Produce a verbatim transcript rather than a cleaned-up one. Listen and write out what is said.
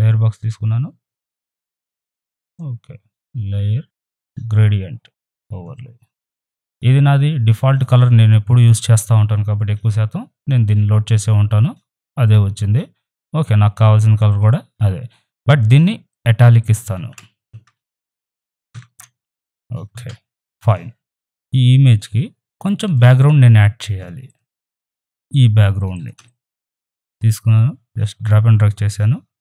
Layer box తీసుకున్నాను. Okay, layer gradient ఓవర్లే. ఇది నాది డిఫాల్ట్ కలర్, నేను ఎప్పుడు యూస్ చేస్తూ ఉంటాను కాబట్టి ఎక్కువ శాతం నేను దీన్ని లోడ్ చేసే ఉంటాను. అదే వచ్చింది. ఓకే, నాకు కావాల్సిన కలర్ కూడా అదే, బట్ దీన్ని ఎటాలిక్ ఇస్తాను. Okay fine. ఈ ఇమేజ్కి కొంచెం బ్యాక్గ్రౌండ్ నేను యాడ్ చేయాలి. ఈ బ్యాక్గ్రౌండ్ని తీసుకున్నాను, జస్ట్ డ్రాప్ అండ్ డ్రాగ్ చేశాను.